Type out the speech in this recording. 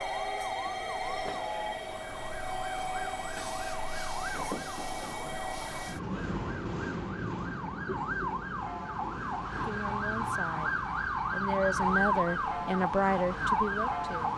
On one side, and there is another and a brighter to be looked to.